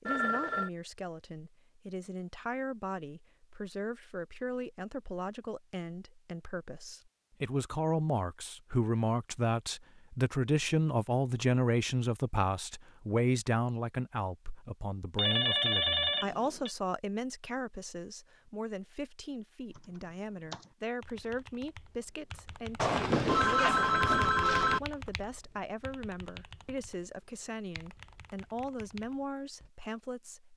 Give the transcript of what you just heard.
It is not a mere skeleton. It is an entire body, preserved for a purely anthropological end and purpose. It was Karl Marx who remarked that the tradition of all the generations of the past weighs down like an Alp upon the brain of the living. I also saw immense carapaces, more than 15 feet in diameter. There are preserved meat, biscuits, and tea. One of the best I ever remember. Treatises of Cassanian, and all those memoirs, pamphlets,